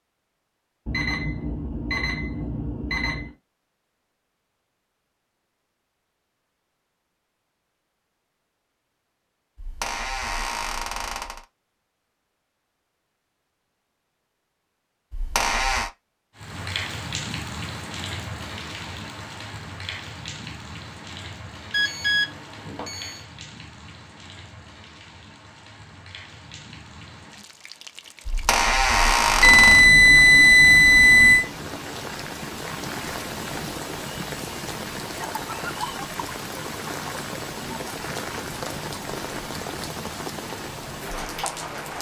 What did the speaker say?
(no speech)